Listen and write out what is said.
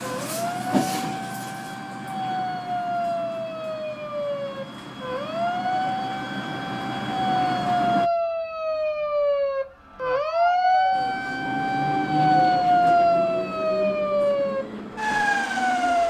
(no speech)